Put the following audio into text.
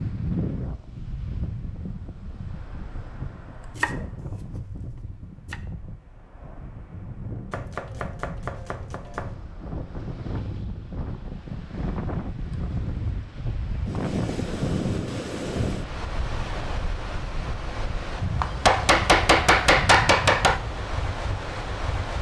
(no speech)